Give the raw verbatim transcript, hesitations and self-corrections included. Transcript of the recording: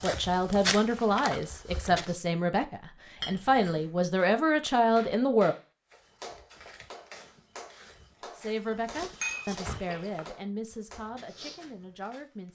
What child had wonderful eyes, except the same Rebecca? And finally, was there ever a child in the world save Rebecca? Sent a spare rib, and Missus Cobb a chicken and a jar of mince.